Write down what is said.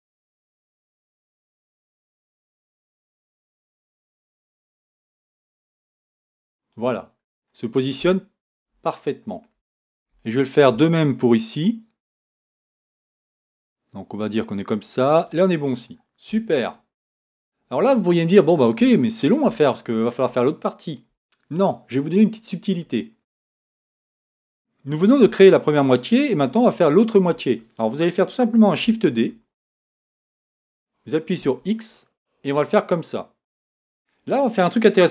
Voilà, se positionne parfaitement. Et je vais le faire de même pour ici. Donc on va dire qu'on est comme ça. Là on est bon aussi. Super. Alors là vous pourriez me dire, bon bah ok, mais c'est long à faire parce qu'il va falloir faire l'autre partie. Non, je vais vous donner une petite subtilité. Nous venons de créer la première moitié et maintenant on va faire l'autre moitié. Alors vous allez faire tout simplement un Shift D. Vous appuyez sur X et on va le faire comme ça. Là on va faire un truc intéressant.